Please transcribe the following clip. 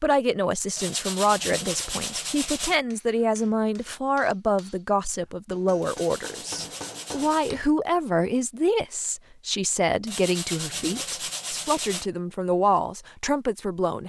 but I get no assistance from Roger at this point. He pretends that he has a mind far above the gossip of the lower orders. "Why, whoever is this?" she said, getting to her feet. Fluttered to them from the walls. Trumpets were blown,